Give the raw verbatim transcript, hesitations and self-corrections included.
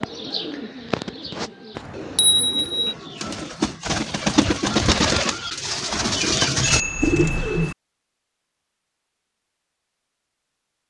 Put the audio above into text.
(no speech)